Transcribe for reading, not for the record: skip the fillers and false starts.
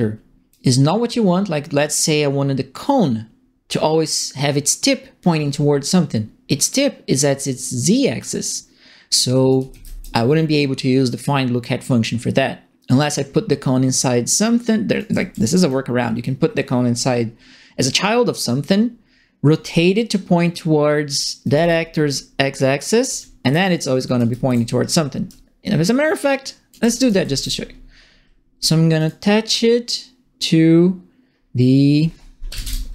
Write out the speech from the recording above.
is not what you want. Like, let's say I wanted the cone to always have its tip pointing towards something. Its tip is at its z-axis. So I wouldn't be able to use the find lookAt function for that unless I put the cone inside something. Like, this is a workaround. You can put the cone inside as a child of something, rotate it to point towards that actor's x-axis, and then it's always going to be pointing towards something. And as a matter of fact, let's do that just to show you. So I'm going to attach it to the